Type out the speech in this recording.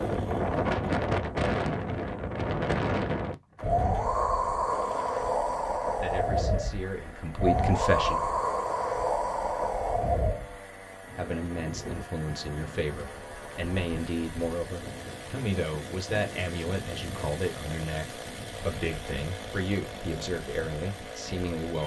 At every sincere and complete confession, have an immense influence in your favor, and may indeed, moreover. Tell me though, was that amulet, as you called it, on your neck, a big thing for you? He observed airily, seemingly well